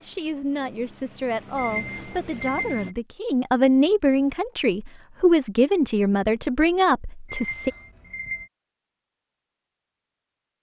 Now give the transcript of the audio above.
She is not your sister at all, but the daughter of the king of a neighboring country, who was given to your mother to bring up to